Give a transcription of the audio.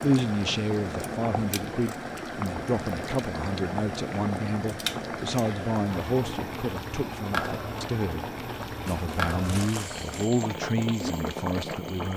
losing your share of the 500 quid and dropping a couple of hundred notes at one gamble, besides buying the horse you could have took from it at Stirred. Not a bough moved of all the trees in the forest that we were